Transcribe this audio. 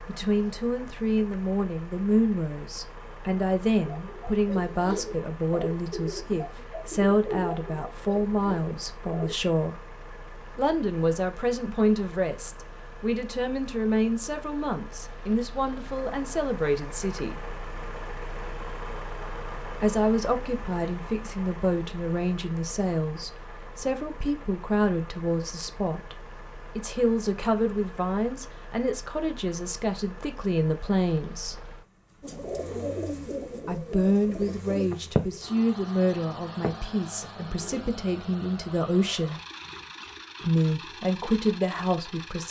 Between 2 and 3 in the morning the moon rose, and I then, putting my basket aboard a little skiff, sailed out about 4 miles from the shore. London was our present point of rest. We determined to remain several months in this wonderful and celebrated city. As I was occupied in fixing the boat and arranging the sails, several people crowded towards the spot. Its hills are covered with vines, and its cottages are scattered thickly in the plains. I burned with rage to pursue the murderer of my peace and precipitate him into the ocean, and quitted the house with precipitation.